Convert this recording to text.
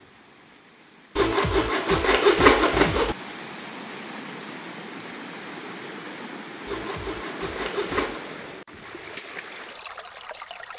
(no speech)